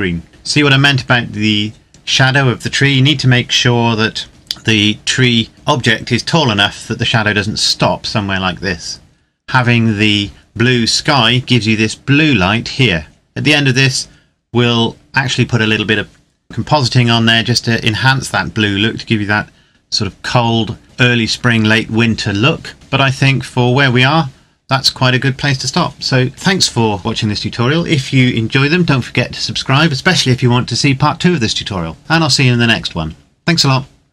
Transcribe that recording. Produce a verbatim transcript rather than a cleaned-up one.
green. See what I meant about the shadow of the tree? You need to make sure that the tree object is tall enough that the shadow doesn't stop somewhere like this. Having the blue sky gives you this blue light here. At the end of this, we'll actually put a little bit of compositing on there just to enhance that blue look, to give you that sort of cold early spring, late winter look. But I think for where we are, that's quite a good place to stop. So thanks for watching this tutorial. If you enjoy them, don't forget to subscribe, especially if you want to see part two of this tutorial. And I'll see you in the next one. Thanks a lot.